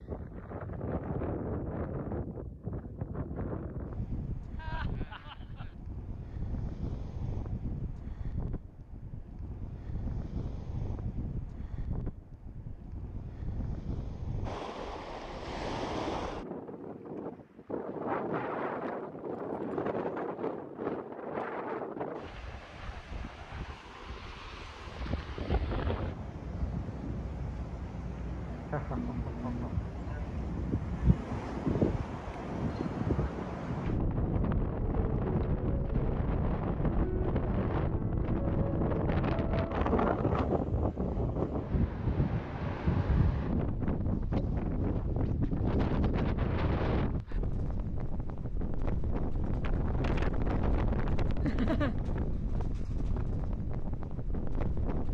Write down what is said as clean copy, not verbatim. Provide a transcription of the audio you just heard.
(no speech)